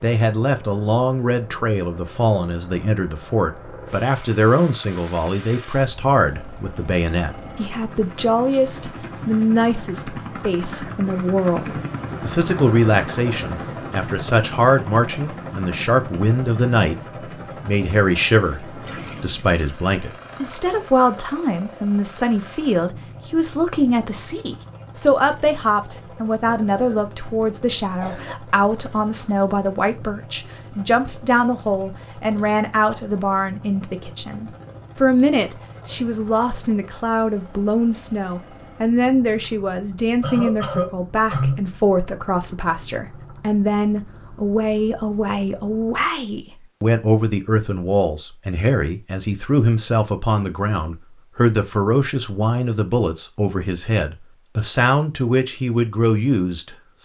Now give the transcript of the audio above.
They had left a long red trail of the fallen as they entered the fort, but after their own single volley, they pressed hard with the bayonet. He had the jolliest, the nicest face in the world. The physical relaxation, after such hard marching and the sharp wind of the night, made Harry shiver, despite his blanket. Instead of wild thyme in the sunny field, he was looking at the sea. So up they hopped, and without another look towards the shadow, out on the snow by the white birch, jumped down the hole, and ran out of the barn into the kitchen. For a minute, she was lost in a cloud of blown snow, and then there she was, dancing in their circle back and forth across the pasture. And then, away, away, away! Went over the earthen walls, and Harry, as he threw himself upon the ground, heard the ferocious whine of the bullets over his head, a sound to which he would grow used